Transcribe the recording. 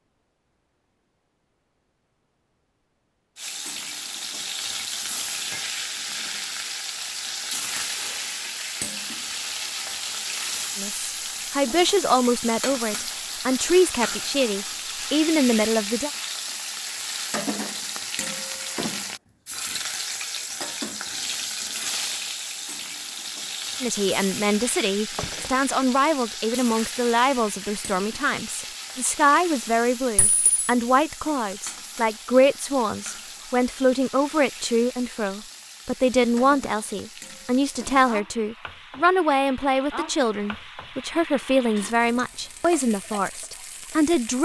How bushes almost met over it, and trees kept it shady, even in the middle of the day. Dignity and mendicity stands unrivaled even amongst the rivals of those stormy times. The sky was very blue, and white clouds, like great swans, went floating over it to and fro. But they didn't want Elsie, and used to tell her to run away and play with the children, which hurt her feelings very much. Boys in the forest, and a